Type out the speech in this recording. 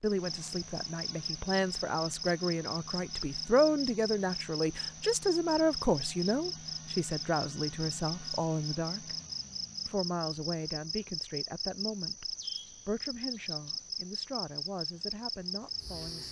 Billy went to sleep that night, making plans for Alice, Gregory, and Arkwright to be thrown together naturally, just as a matter of course, you know, she said drowsily to herself, all in the dark. 4 miles away down Beacon Street at that moment, Bertram Henshaw, in the Strata, was, as it happened, not falling asleep.